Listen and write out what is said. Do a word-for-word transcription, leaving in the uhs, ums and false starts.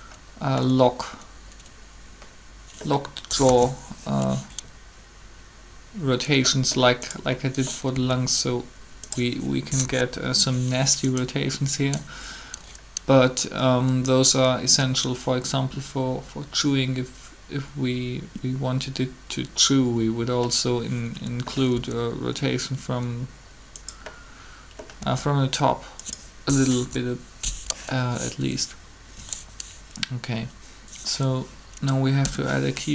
uh, lock locked draw uh, rotations like like I did for the lungs, so we we can get uh, some nasty rotations here. But um, those are essential, for example, for for chewing. If if we we wanted it to chew, we would also in, include a rotation from uh, from the top, a little bit of, uh, at least. Okay, so now we have to add a key